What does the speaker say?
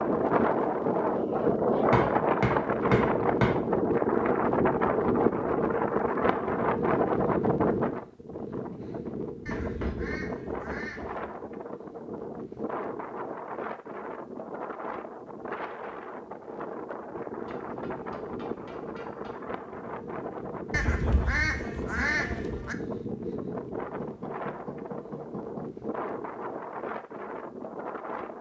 (no speech)